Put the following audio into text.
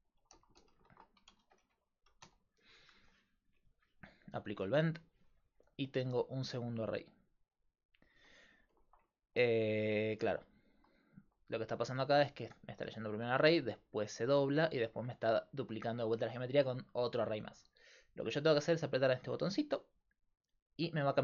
Aplico el vent y tengo un segundo array. Claro, lo que está pasando acá es que me está leyendo primero el array, después se dobla y después me está duplicando de vuelta la geometría con otro array más. Lo que yo tengo que hacer es apretar este botoncito y me va a cambiar